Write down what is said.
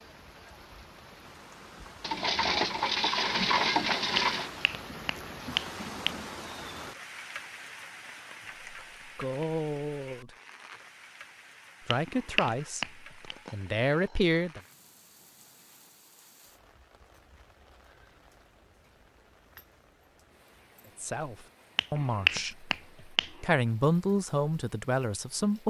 Gold. Strike it thrice, and there appeared itself a marsh, carrying bundles home to the dwellers of some